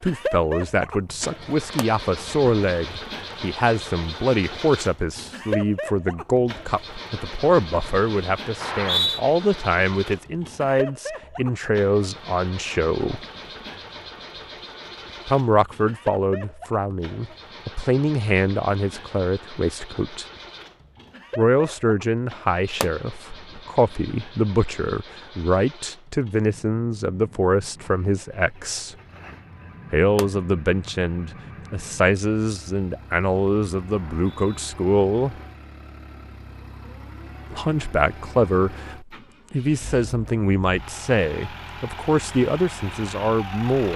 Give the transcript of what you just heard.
2 fellows that would suck whiskey off a sore leg. He has some bloody horse up his sleeve for the gold cup, but the poor buffer would have to stand all the time with its insides entrails on show. Tom Rockford followed, frowning, a plaining hand on his claret waistcoat. Royal Sturgeon High Sheriff, Coffee, the butcher, right to venisons of the forest from his ex. Tales of the bench end, assizes and annals of the Bluecoat School. Hunchback, clever. If he says something we might say, of course the other senses are more